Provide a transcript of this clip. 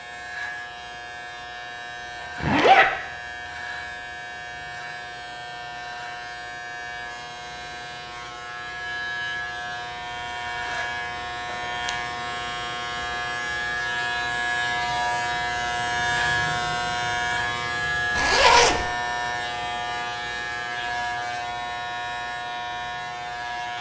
(no speech)